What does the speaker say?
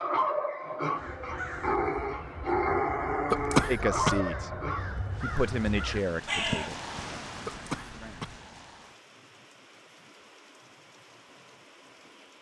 Take a seat. He put him in a chair at the table.